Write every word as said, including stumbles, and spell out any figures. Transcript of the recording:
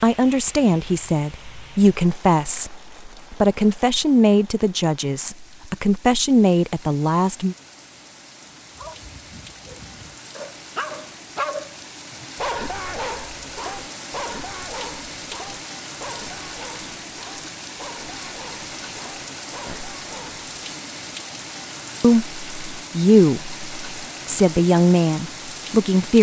"I understand," he said. "You confess." But a confession made to the judges, a confession made at the last "You," said the young man, looking fiercely